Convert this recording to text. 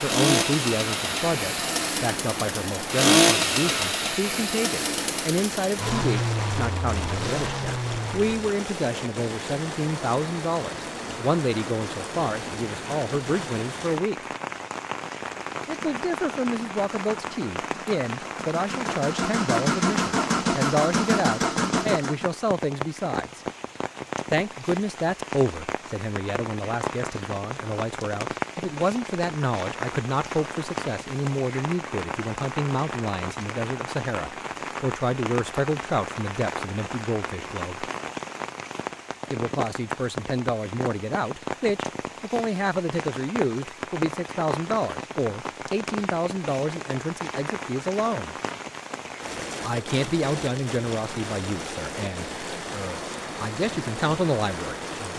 Her own enthusiasm for the project, backed up by her most generous contributions, proved contagious, and inside of 2 weeks, not counting the other staff, we were in possession of over $17,000. One lady going so far as to give us all her bridge winnings for a week. It will differ from Mrs. Walkabout's tea in that I shall charge $10 admission, $10 to get out, and we shall sell things besides. Thank goodness that's over, said Henrietta when the last guest had gone and the lights were out. If it wasn't for that knowledge, I could not hope for success any more than you could if you went hunting mountain lions in the desert of Sahara, or tried to lure speckled trout from the depths of an empty goldfish globe. It will cost each person $10 more to get out, which, if only half of the tickets are used, will be $6,000, or $18,000 in entrance and exit fees alone. I can't be outdone in generosity by you, sir, and, I guess you can count on the library.